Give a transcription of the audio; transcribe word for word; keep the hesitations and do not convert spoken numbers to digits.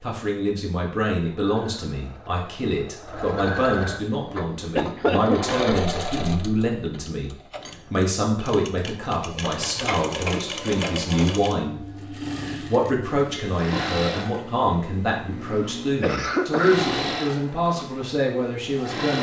Puffering lives in my brain, it belongs to me. I kill it, but my bones do not belong to me, and I return them to him who lent them to me. May some poet make a cup of my skull from which to drink his new wine. What reproach can I incur, and what harm can that reproach do me? To Lucy, it was impossible to say whether she was going